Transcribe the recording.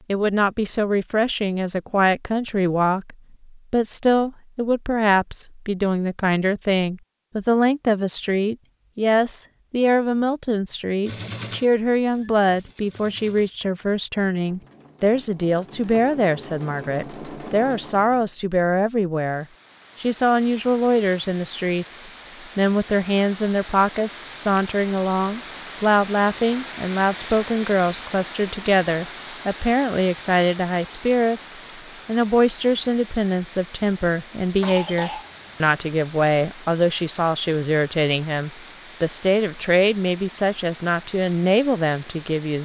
It would not be so refreshing as a quiet country walk, but still it would perhaps be doing the kinder thing. But the length of a street, yes, the air of a Milton street, cheered her young blood before she reached her first turning. "There's a deal to bear there," said Margaret. "There are sorrows to bear everywhere." She saw unusual loiterers in the streets, men with their hands in their pockets sauntering along, loud laughing, and loud-spoken girls clustered together, apparently excited to high spirits, and a boisterous independence of temper and behaviour. Not to give way, although she saw she was irritating him. "The state of trade may be such as not to enable them to give you